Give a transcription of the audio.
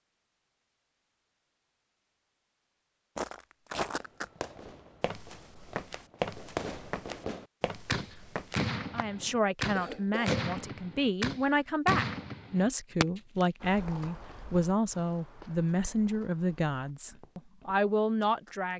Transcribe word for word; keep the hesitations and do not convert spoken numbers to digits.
I am sure I cannot imagine what it can be when I come back. Nusku, like Agni, was also the messenger of the gods. I will not drag